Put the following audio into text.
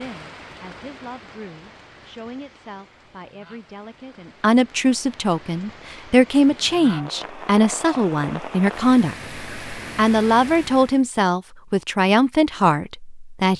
Then, as his love grew, showing itself by every delicate and unobtrusive token, there came a change, and a subtle one, in her conduct. And the lover told himself with triumphant heart that